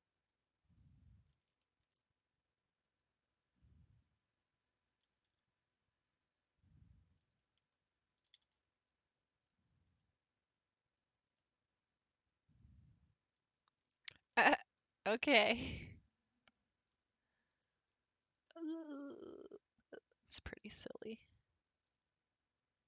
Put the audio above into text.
Okay. It's pretty silly.